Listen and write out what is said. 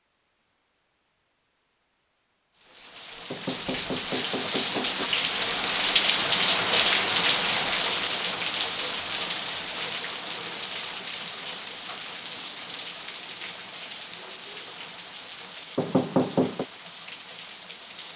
(no speech)